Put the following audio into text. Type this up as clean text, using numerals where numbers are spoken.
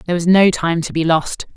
There was no time to be lost.